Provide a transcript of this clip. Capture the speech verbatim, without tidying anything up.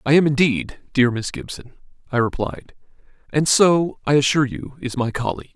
"I am indeed, dear Miss Gibson," I replied, "and so, I assure you, is my colleague."